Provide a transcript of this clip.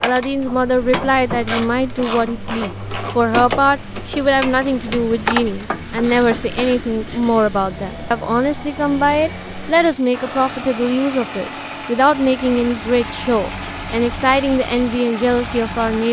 Aladdin's mother replied that he might do what he pleased. For her part, she would have nothing to do with genies and never say anything more about them. If we have honestly come by it, let us make a profitable use of it, without making any great show and exciting the envy and jealousy of our neighbors.